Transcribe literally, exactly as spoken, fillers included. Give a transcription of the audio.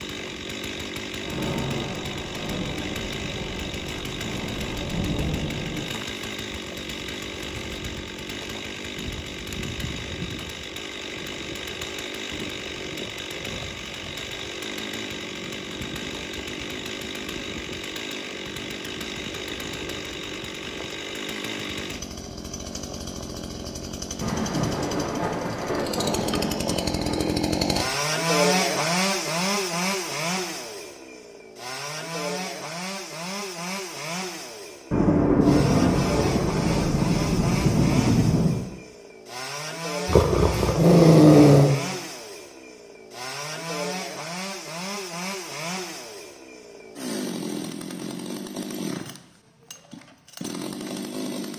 (no speech)